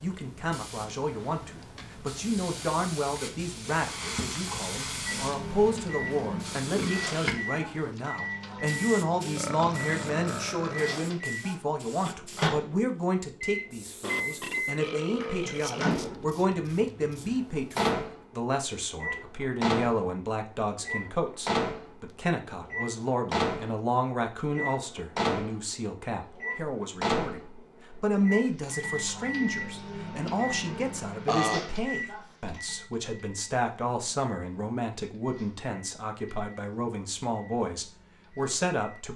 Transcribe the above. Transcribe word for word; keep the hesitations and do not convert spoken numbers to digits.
You can camouflage all you want to, but you know darn well that these radicals, as you call them, are opposed to the war. And let me tell you right here and now, and you and all these long-haired men and short-haired women can beef all you want to, but we're going to take these fellows, and if they ain't patriotic, we're going to make them be patriotic. The lesser sort appeared in yellow and black dogskin coats, but Kennicott was lordly in a long raccoon ulster and a new seal cap. Carol was retorting. But a maid does it for strangers, and all she gets out of it is the pay. Tents, which had been stacked all summer in romantic wooden tents occupied by roving small boys, were set up to